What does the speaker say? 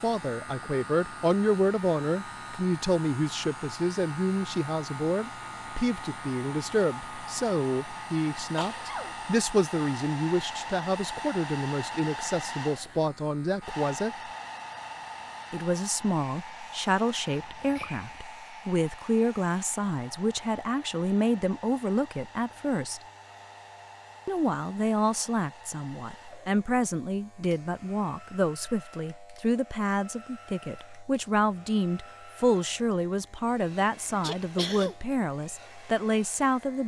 "Father," I quavered, "on your word of honor, can you tell me whose ship this is and whom she has aboard?" Peeved at being disturbed. "So," he snapped, "this was the reason you wished to have us quartered in the most inaccessible spot on deck, was it?" It was a small, shuttle-shaped aircraft, with clear glass sides which had actually made them overlook it at first. In a while they all slacked somewhat, and presently did but walk, though swiftly, through the paths of the thicket, which Ralph deemed full surely was part of that side of the Wood Perilous that lay south of the